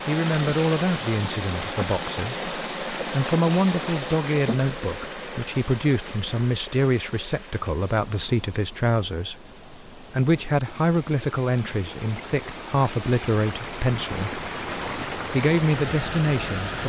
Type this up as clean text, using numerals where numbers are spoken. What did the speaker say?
He remembered all about the incident at the boxing, and from a wonderful dog-eared notebook, which he produced from some mysterious receptacle about the seat of his trousers, and which had hieroglyphical entries in thick, half-obliterated pencil, he gave me the destination